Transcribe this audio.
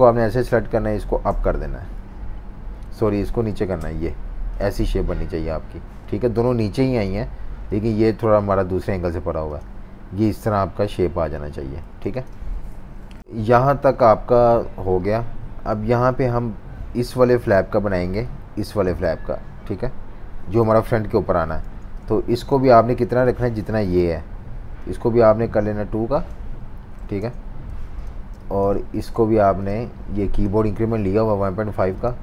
तो आपने ऐसे सेलेक्ट करना है, इसको अप कर देना है, सॉरी इसको नीचे करना है, ये ऐसी शेप बननी चाहिए आपकी, ठीक है। दोनों नीचे ही आई हैं लेकिन ये थोड़ा हमारा दूसरे एंगल से पड़ा हुआ है, ये इस तरह आपका शेप आ जाना चाहिए, ठीक है। यहाँ तक आपका हो गया। अब यहाँ पे हम इस वाले फ्लैप का बनाएंगे, इस वाले फ्लैप का, ठीक है, जो हमारा फ्रंट के ऊपर आना है। तो इसको भी आपने कितना रखना है, जितना ये है, इसको भी आपने कर लेना 2 का, ठीक है। और इसको भी आपने, ये कीबोर्ड इंक्रीमेंट लिया हुआ 1.5 का,